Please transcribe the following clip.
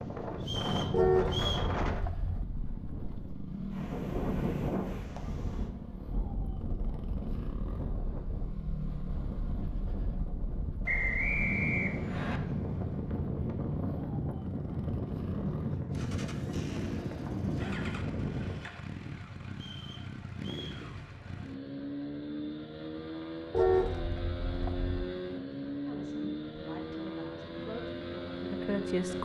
Just